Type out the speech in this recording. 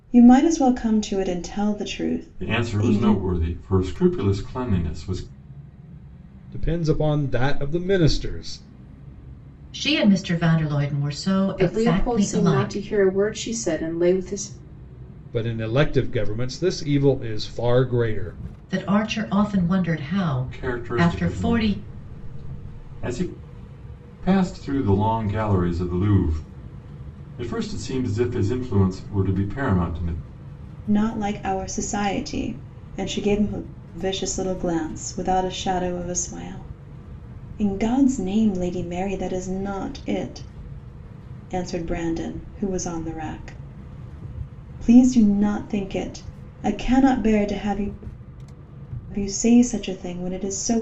You might as well come to it and tell the truth. The answer was noteworthy, for her scrupulous cleanliness was... Depends upon that of the ministers. She and Mr. van der Luyden were so exactly alike. Leopold seemed not to hear a word she said and lay with his... But in elective governments, this evil is far greater. That Archer often wondered how, after 40... As he passed through the long galleries of the Louvre, at first it seemed as if his influence were to be paramount in it. Not like our society, and she gave him a vicious little glance, without a shadow of a smile. In God's name, Lady Mary, that is not it, answered Brandon, who was on the rack. Please do not think it. I cannot bear to have you say such a thing when it is so